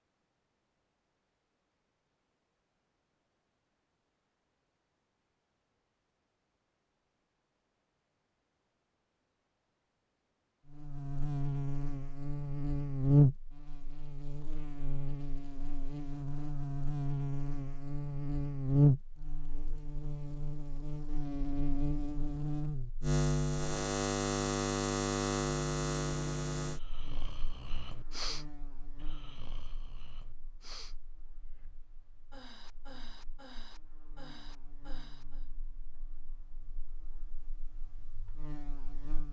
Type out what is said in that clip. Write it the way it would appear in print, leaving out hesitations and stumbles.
(no speech)